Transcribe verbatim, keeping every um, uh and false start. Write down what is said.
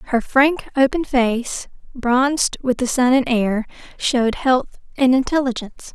Her frank, open face, bronzed with the sun and air, showed health and intelligence.